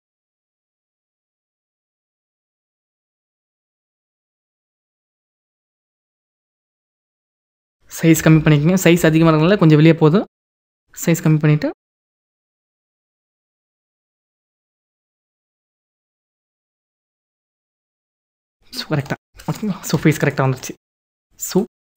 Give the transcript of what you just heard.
Size கம்மி பண்ணிக்கங்க. Size அதிகமாக இருக்கனால கொஞ்சம் வெளியே போகுது. சைஸ் கம்மி பண்ணிவிட்டு ஸோ கரெக்டாக ஓகேங்களா. ஸோ ஃபேஸ் கரெக்டாக வந்துடுச்சு. ஸோ